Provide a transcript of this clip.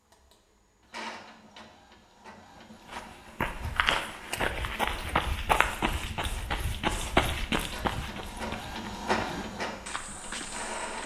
(no speech)